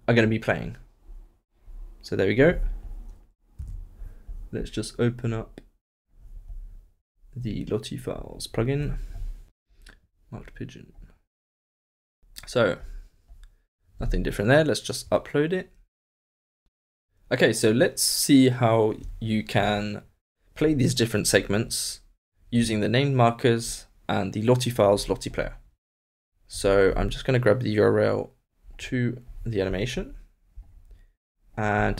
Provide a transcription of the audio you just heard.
are going to be playing. So there we go. Let's just open up the Lottie Files plugin, marked pigeon. So nothing different there. Let's just upload it. Okay, so let's see how you can play these different segments using the named markers and the Lottie Files Lottie Player. So I'm just going to grab the URL to the animation, and